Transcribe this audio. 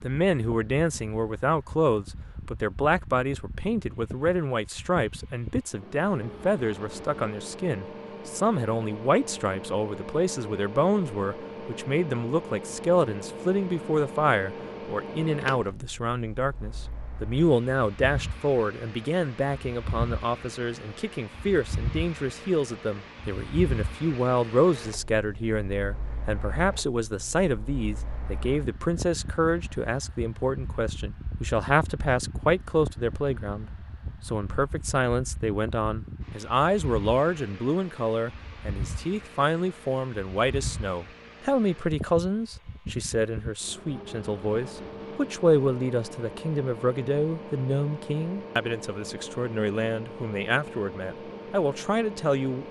The men who were dancing were without clothes, but their black bodies were painted with red and white stripes, and bits of down and feathers were stuck on their skin. Some had only white stripes all over the places where their bones were, which made them look like skeletons flitting before the fire, or in and out of the surrounding darkness. The mule now dashed forward and began backing upon the officers and kicking fierce and dangerous heels at them. There were even a few wild roses scattered here and there, and perhaps it was the sight of these that gave the princess courage to ask the important question. "We shall have to pass quite close to their playground." So in perfect silence they went on. His eyes were large and blue in color, and his teeth finely formed and white as snow. "Tell me, pretty cousins," she said in her sweet, gentle voice, "which way will lead us to the kingdom of Ruggedo, the Gnome King?" Inhabitants of this extraordinary land, whom they afterward met, I will try to tell you